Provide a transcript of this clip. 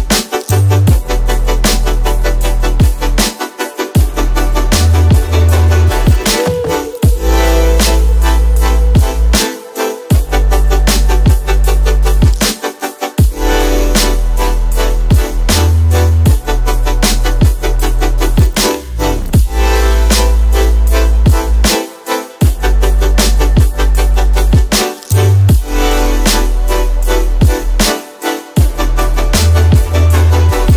(no speech)